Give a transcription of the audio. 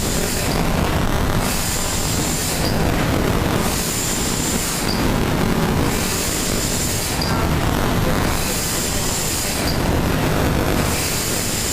(no speech)